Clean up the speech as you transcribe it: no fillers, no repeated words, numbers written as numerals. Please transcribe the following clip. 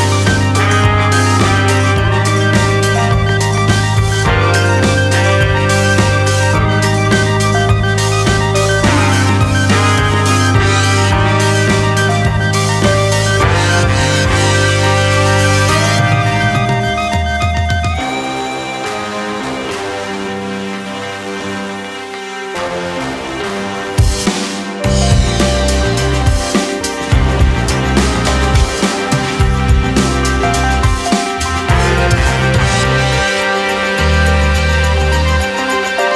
(no speech)